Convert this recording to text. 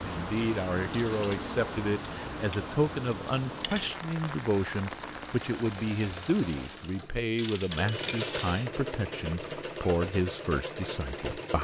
Indeed, our hero accepted it as a token of unquestioning devotion, which it would be his duty to repay with a master's kind protection toward his first disciple.